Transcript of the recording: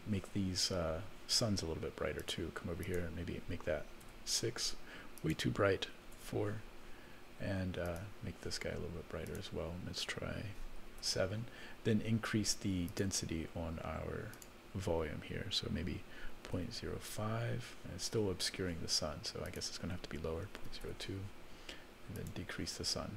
make these suns a little bit brighter too. Come over here and maybe make that 6, way too bright, 4, and make this guy a little bit brighter as well. Let's try 7. Then increase the density on our volume here, so maybe 0.05, and it's still obscuring the sun, so I guess it's going to have to be lower, 0.02, and then decrease the sun.